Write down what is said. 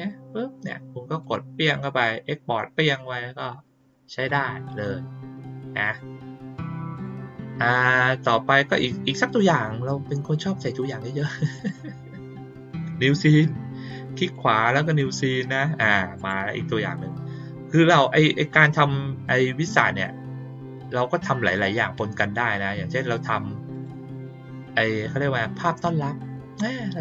นะปุ๊บเนี่ยคุณก็กดเปี้ยงเข้าไป export เปี้ยงไว้ก็ใช้ได้เลยนะต่อไปก็อีกสักตัวอย่างเราเป็นคนชอบใส่ตัวอย่างเยอะๆ New Scene คลิกขวาแล้วก็ New Scene นะมาอีกตัวอย่างหนึ่งคือเราไอการทำวิสาเนี่ยเราก็ทำหลายๆอย่างปนกันได้นะอย่างเช่นเราทำเขาเรียกว่าภาพต้อนรับ